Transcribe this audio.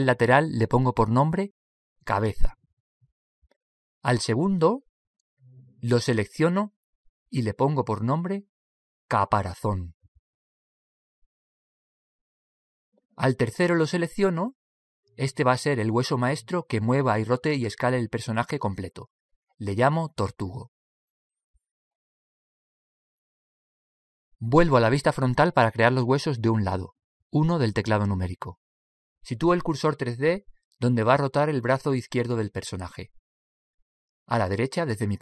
lateral le pongo por nombre cabeza. Al segundo lo selecciono y le pongo por nombre caparazón. Al tercero lo selecciono, este va a ser el hueso maestro que mueva y rote y escale el personaje completo. Le llamo tortugo. Vuelvo a la vista frontal para crear los huesos de un lado, uno del teclado numérico. Sitúo el cursor 3D donde va a rotar el brazo izquierdo del personaje. A la derecha, desde mi